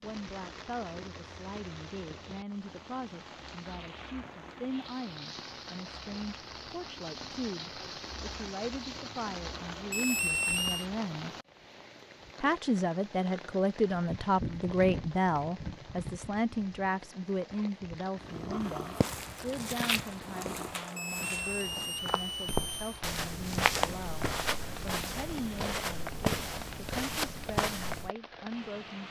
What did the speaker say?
One black fellow with a sliding gait ran into the closet and brought a sheet of thin iron and a strange torch-like tube, which he lighted at the fire and drew into it from the other end. Patches of it that had collected on the top of the great bell, as the slanting drafts blew it in through the belfry window, slid down from time to time among the birds which had nestled for shelter in the beams below. From a heady noise on the country spread in a white, unbroken